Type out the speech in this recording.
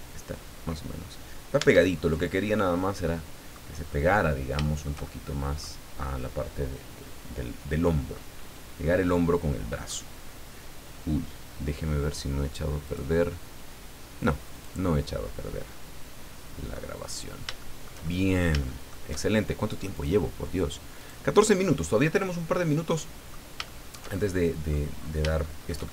Está más o menos. Está pegadito. Lo que quería nada más era que se pegara, digamos, un poquito más a la parte del hombro. Pegar el hombro con el brazo. Uy, déjeme ver si no he echado a perder. No he echado a perder la grabación. Bien, excelente. ¿Cuánto tiempo llevo? Por Dios. 14 minutos. Todavía tenemos un par de minutos antes de dar esto